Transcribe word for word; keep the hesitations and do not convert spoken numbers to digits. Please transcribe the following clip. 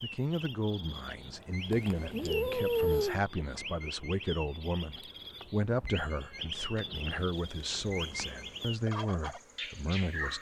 The king of the gold mines, indignant at being kept from his happiness by this wicked old woman, went up to her and, threatening her with his sword, said, as they were, the mermaid was